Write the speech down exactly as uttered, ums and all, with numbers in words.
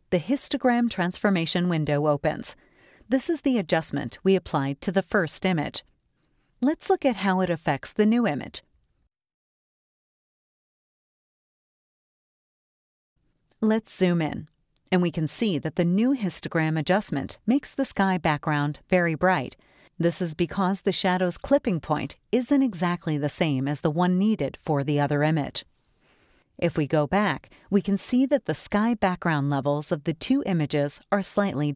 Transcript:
the histogram transformation window opens. This is the adjustment we applied to the first image. Let's look at how it affects the new image. Let's zoom in, and we can see that the new histogram adjustment makes the sky background very bright. This is because the shadow's clipping point isn't exactly the same as the one needed for the other image. If we go back, we can see that the sky background levels of the two images are slightly